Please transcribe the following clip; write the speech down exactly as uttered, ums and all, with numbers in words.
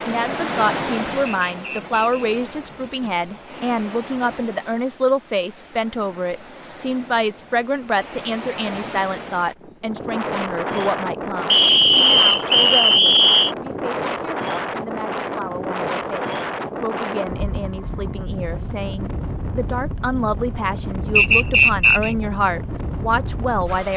And as the thought came to her mind, the flower raised its drooping head, and, looking up into the earnest little face bent over it, seemed by its fragrant breath to answer Annie's silent thought, and strengthen her for what might come. "Now, farewell, dear child. Be faithful to yourself, and the magic flower will never fade," spoke again in Annie's sleeping ear, saying, "The dark, unlovely passions you have looked upon are in your heart. Watch well while they